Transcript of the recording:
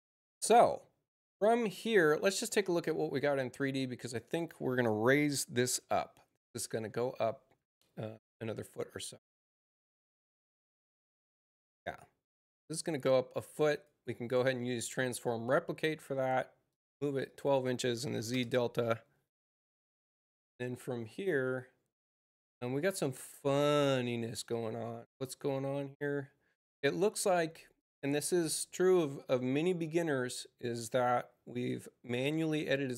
So from here, let's just take a look at what we got in 3D, because I think we're going to raise this up. This is going to go up another foot or so. Yeah, this is going to go up a foot. We can go ahead and use transform replicate for that. Move it 12 inches in the Z delta. Then from here, and we got some funniness going on. What's going on here? It looks like, and this is true of many beginners, is that we've manually edited